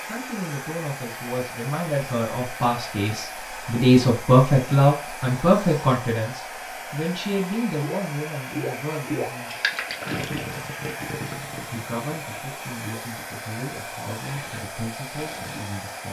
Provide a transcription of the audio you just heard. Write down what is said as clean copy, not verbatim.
Something in the tone of his voice reminded her of past days, the days of perfect love and perfect confidence, when she had been the one woman in the world beyond. He covered affection relating to the whole of thousands and the principles of the